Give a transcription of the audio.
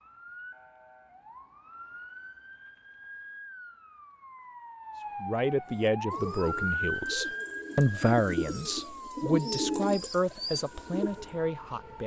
Right at the edge of the Broken Hills. And Varians would describe Earth as a planetary hotbed.